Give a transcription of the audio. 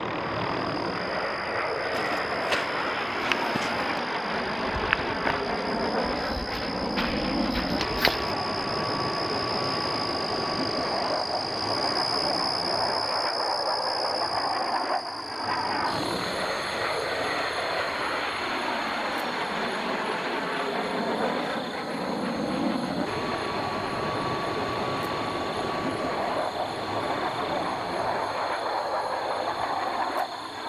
(no speech)